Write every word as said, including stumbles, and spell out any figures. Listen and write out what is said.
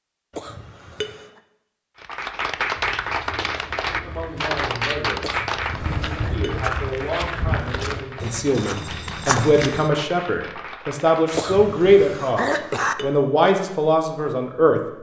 Among Marilyn natives, he disappeared after a long time remaining in concealment, and who had become a shepherd, established so great a cause, when the wisest philosophers on earth